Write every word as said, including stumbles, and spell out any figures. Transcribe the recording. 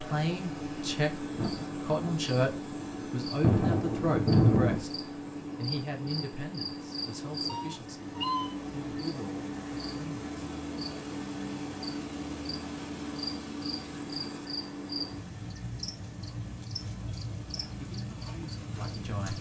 plain check cotton shirt was open at the throat and the breast, and he had an independence, a self-sufficiency. Like a giant.